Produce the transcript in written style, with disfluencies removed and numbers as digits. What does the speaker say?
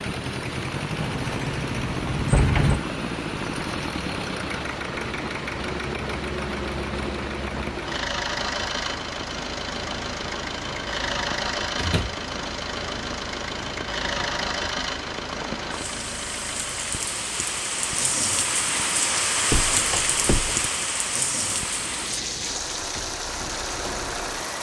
(no speech)